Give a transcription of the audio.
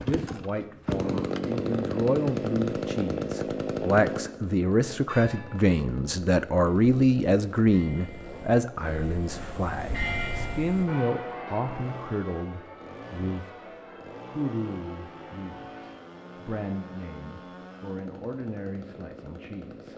with white foam and royal blue cheese lacks the aristocratic veins that are really as green as Ireland's flag. Skim milk often curdled with Hooroo brand name for an ordinary slicing cheese.